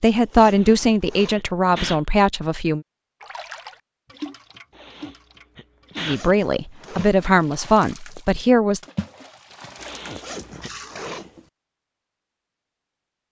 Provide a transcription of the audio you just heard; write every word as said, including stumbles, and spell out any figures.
They had thought inducing the agent to rob his own patch of a few Brayley, a bit of harmless fun, but here was